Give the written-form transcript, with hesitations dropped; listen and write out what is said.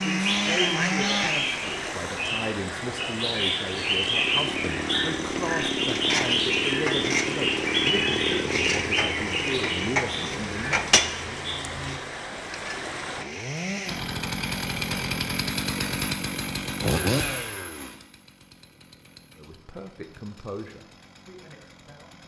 By the tidings, Mr. Lorry goes with her husband and clasped the hand that delivered his note, literally what it had been feared near her in the night. With perfect composure,